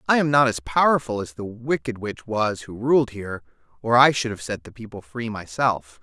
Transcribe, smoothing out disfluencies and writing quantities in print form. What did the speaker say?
I am not as powerful as the wicked witch was who ruled here, or I should have set the people free myself.